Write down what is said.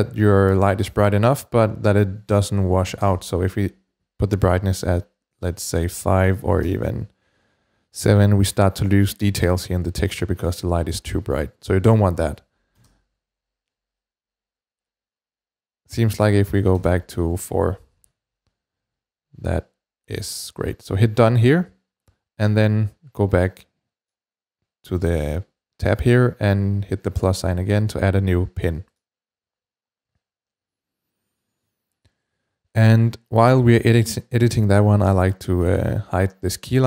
that your light is bright enough, but that it doesn't wash out. So if we put the brightness at, let's say 5 or even 7, we start to lose details here in the texture because the light is too bright. So you don't want that. Seems like if we go back to 4, that is great. So hit done here and then go back to the tab here and hit the plus sign again to add a new pin. And while we're editing that one, I like to hide this key